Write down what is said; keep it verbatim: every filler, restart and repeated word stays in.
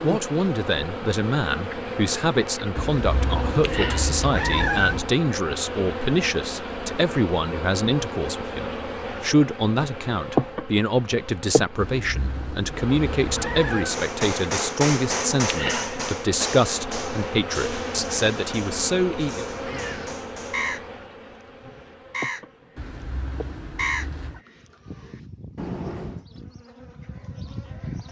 What wonder then that a man whose habits and conduct are hurtful to society and dangerous or pernicious to everyone who has an intercourse with him should on that account be an object of disapprobation and communicate to every spectator the strongest sentiment of disgust and hatred. It's said that he was so eager